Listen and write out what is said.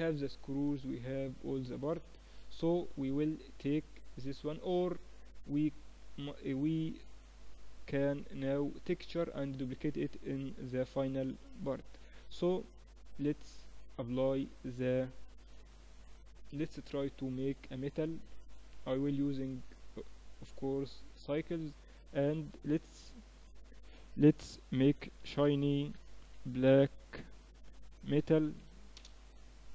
have the screws, we have all the part, so we will take this one, or we can now texture and duplicate it in the final part. So let's apply the, let's try to make a metal. I will using of course cycles, and let's make shiny black metal.